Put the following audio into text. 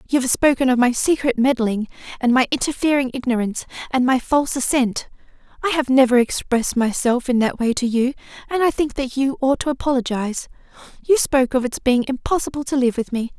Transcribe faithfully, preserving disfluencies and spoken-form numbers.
You have spoken of my secret meddling, and my interfering ignorance, and my false assent. I have never expressed myself in that way to you, and I think that you ought to apologize. You spoke of its being impossible to live with me,